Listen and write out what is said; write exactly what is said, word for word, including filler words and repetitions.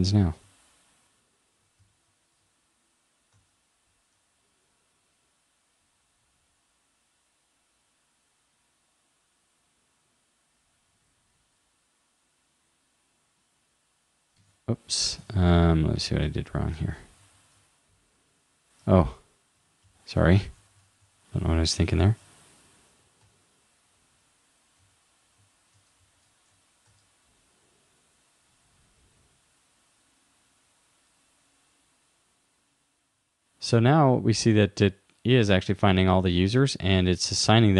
now. Oops. Um, let's see what I did wrong here. Oh, sorry. Don't know what I was thinking there. So now we see that it is actually finding all the users and it's assigning them